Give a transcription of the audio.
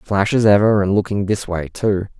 Flash as ever and looking this way too.